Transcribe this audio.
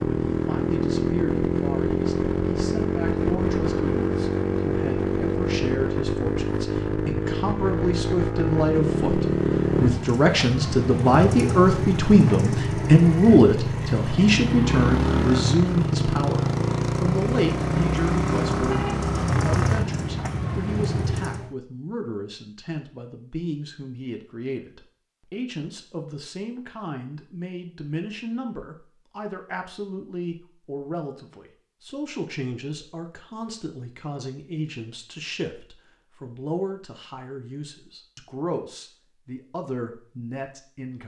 finally disappeared in the Far East, he sent back 4 trusted youths who had ever shared his fortunes, incomparably swift and light of foot, with directions to divide the earth between them and rule it till he should return and resume his power. From the lake he journeyed westward without adventures, for he was attacked with murderous intent by the beings whom he had created. Agents of the same kind may diminish in number, either absolutely or relatively. Social changes are constantly causing agents to shift from lower to higher uses. Gross, the other net income.